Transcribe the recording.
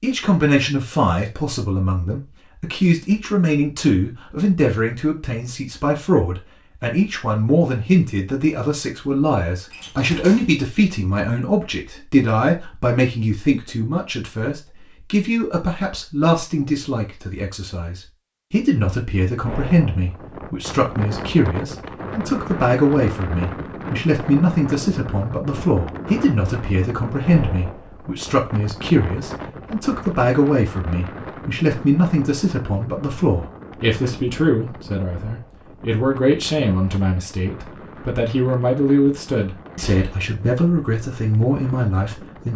each combination of 5 possible among them, accused each remaining 2 of endeavouring to obtain seats by fraud, and each one more than hinted that the other 6 were liars. I should only be defeating my own object, did I, by making you think too much at first, give you a perhaps lasting dislike to the exercise. He did not appear to comprehend me, which struck me as curious, and took the bag away from me, which left me nothing to sit upon but the floor. He did not appear to comprehend me, which struck me as curious, and took the bag away from me, which left me nothing to sit upon but the floor. If this be true, said Arthur, it were great shame unto my estate, but that he were mightily withstood. He said I should never regret a thing more in my life than